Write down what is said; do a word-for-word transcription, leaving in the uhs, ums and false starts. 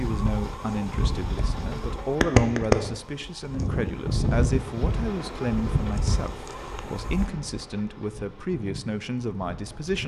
He was no uninterested listener, but all along rather suspicious and incredulous, as if what I was claiming for myself was inconsistent with her previous notions of my disposition.